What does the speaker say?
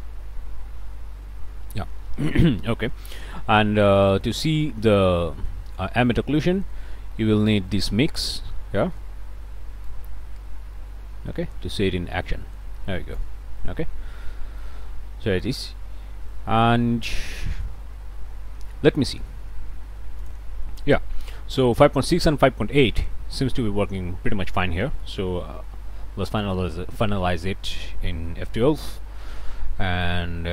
Yeah. Okay. And to see the ambient occlusion, you will need this mix here. Okay, to see it in action. There you go. Okay, so it is, and let me see. Yeah, so 5.6 and 5.8 seems to be working pretty much fine here. So let's finalize it in F12, and